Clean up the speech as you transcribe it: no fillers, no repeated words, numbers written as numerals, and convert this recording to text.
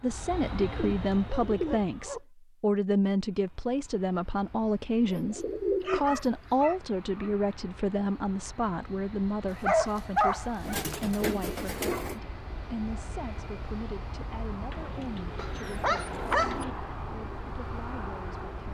The Senate decreed them public thanks, ordered the men to give place to them upon all occasions, caused an altar to be erected for them on the spot where the mother had softened her son and the wife her husband, and the sex were permitted to add another end to the